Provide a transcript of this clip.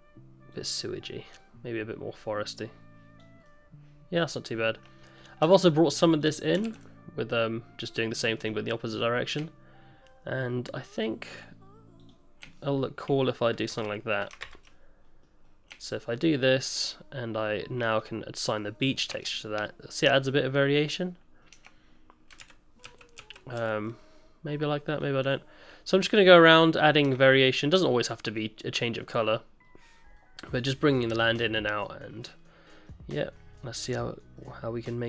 A bit sewagey, maybe a bit more foresty. Yeah, that's not too bad. I've also brought some of this in with just doing the same thing but in the opposite direction, and I think it'll look cool if I do something like that. So if I do this and I now can assign the beach texture to that, see it adds a bit of variation. Maybe I like that, maybe I don't. So I'm just going to go around adding variation. It doesn't always have to be a change of colour, but just bringing the land in and out, and yeah, let's see how we can make